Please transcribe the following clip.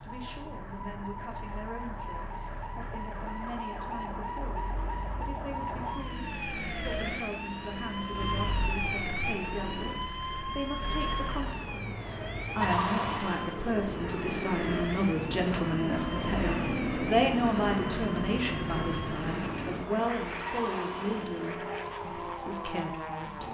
To be sure, the men were cutting their own throats, as they had done many a time before, but if they would be fools, and get themselves into the hands of a rascally set of paid delegates, they must take the consequence. I am not quite the person to decide on another's gentlemanliness, Miss Hale. They know my determination by this time as well and as fully as you'll do. Beasts is cared for it.